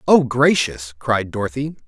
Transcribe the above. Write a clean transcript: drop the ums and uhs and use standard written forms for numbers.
"Oh, gracious!" cried Dorothy.